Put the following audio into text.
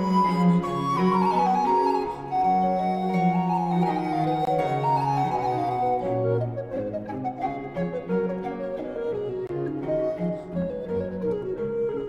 (no speech)